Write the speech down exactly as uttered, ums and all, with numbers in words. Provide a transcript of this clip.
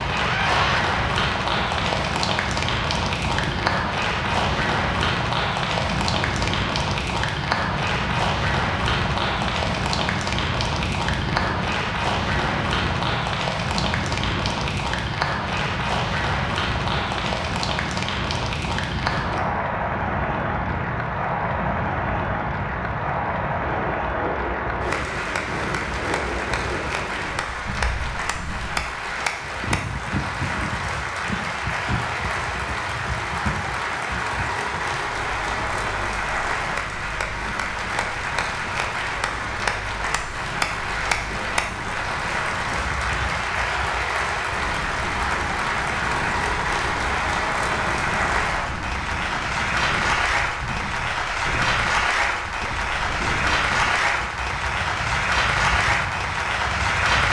(no speech)